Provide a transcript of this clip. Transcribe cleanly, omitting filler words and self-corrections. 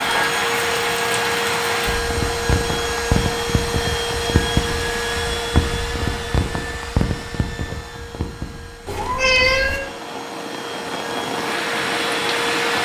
(no speech)